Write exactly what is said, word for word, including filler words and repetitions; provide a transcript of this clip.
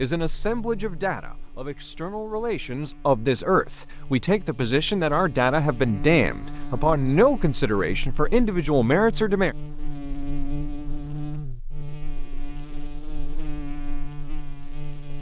is an assemblage of data of external relations of this Earth. We take the position that our data have been damned upon no consideration for individual merits or demerits.